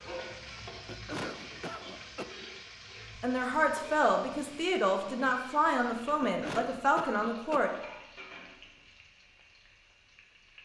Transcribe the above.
And their hearts fell because Theodulf did not fly on the foeman like a falcon on the court.